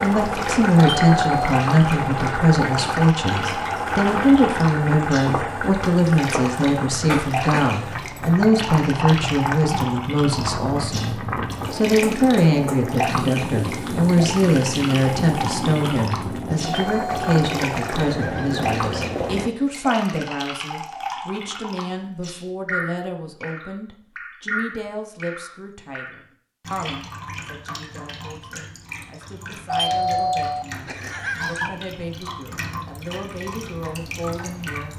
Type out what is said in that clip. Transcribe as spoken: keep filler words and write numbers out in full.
and by fixing your attention upon nothing but their present misfortunes, they are hindered from remembering what deliverances they have received from God, and those by the virtue and wisdom of Moses also. So they were very angry at their conductor, and were zealous in their attempt to stone him, as a direct occasion of the present miseries. If he could find the houses, reach the man before the letter was opened, Jimmy Dale's lips grew tighter. "Harlan," said Jimmy Dale coldly. I stood beside a little bedroom and looked at a baby girl, a little baby girl with golden hair